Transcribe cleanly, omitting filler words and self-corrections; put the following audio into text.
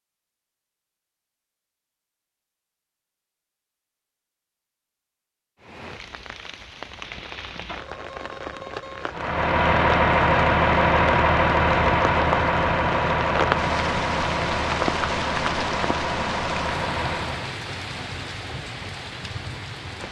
(no speech)